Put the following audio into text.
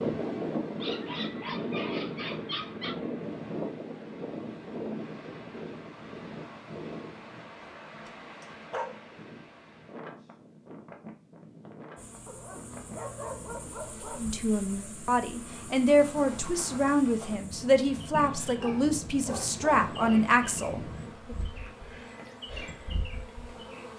into a body, and therefore twists around with him so that he flaps like a loose piece of strap on an axle.